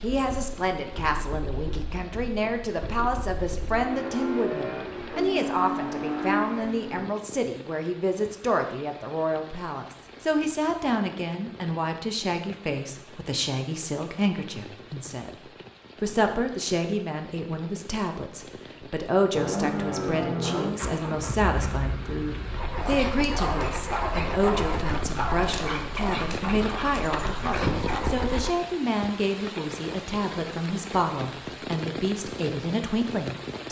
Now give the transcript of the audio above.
He has a splendid castle in the Winkie Country, near to the palace of his friend the Tin Woodman, and he is often to be found in the Emerald City, where he visits Dorothy at the royal palace." So he sat down again and wiped his shaggy face with a shaggy silk handkerchief, and said: For supper the Shaggy Man ate one of his tablets, but Ojo stuck to his bread and cheese as the most satisfying food. They agreed to this, and Ojo found some brushwood in the cabin and made a fire on the hearth. So the Shaggy Man gave the Woozy a tablet from his bottle, and the beast ate it in a twinkling.